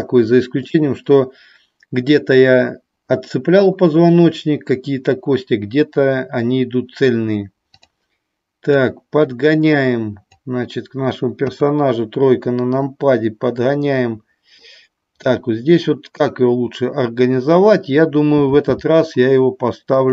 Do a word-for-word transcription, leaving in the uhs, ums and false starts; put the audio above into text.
такой, за исключением, что где-то я отцеплял позвоночник, какие-то кости, где-то они идут цельные. Так, подгоняем, значит, к нашему персонажу, тройка на нампаде, подгоняем. Так, вот здесь вот как его лучше организовать, я думаю, в этот раз я его поставлю.